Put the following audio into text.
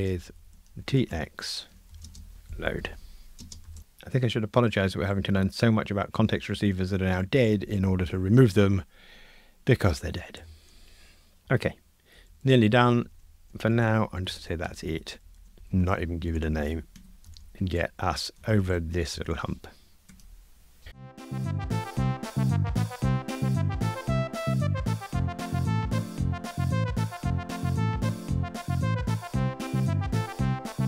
with tx load. I think I should apologize that we're having to learn so much about context receivers that are now dead in order to remove them, because they're dead. Okay, nearly done. For now, I'll just say that's it. Not even give it a name, and get us over this little hump.